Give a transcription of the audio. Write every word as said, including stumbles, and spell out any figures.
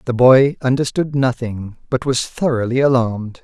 The boy understood nothing, but was thoroughly alarmed.